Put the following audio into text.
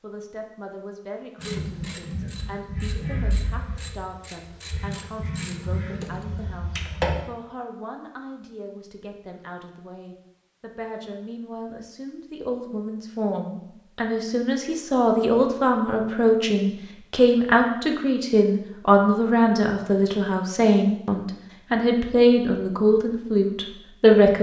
for the stepmother was very cruel to the prince, and beat him and half starved them, and constantly drove them out of the house, for her one idea was to get them out of the way. The badger meanwhile assumed the old woman's form, and as soon as he saw the old farmer approaching came out to greet him on the verandah of the little house, saying, and had played on the golden flute the record.